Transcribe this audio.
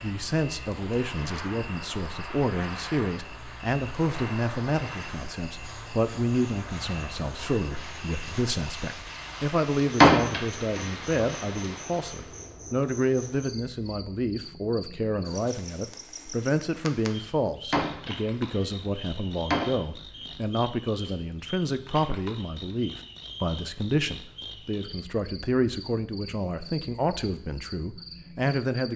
The sense of relations is the ultimate source of order in a series and a host of mathematical concepts, but we need not concern ourselves further with this aspect. If I believe that God the first died in his bed, I believe falsely. No degree of vividness in my belief, or of care in arriving at it, prevents it from being false, again because of what happened long ago, and not because of any intrinsic property of my belief. By this condition, they have constructed theories according to which all our thinking ought to have been true, and have then had the